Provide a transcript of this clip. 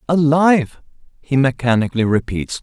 Alive, he mechanically repeats.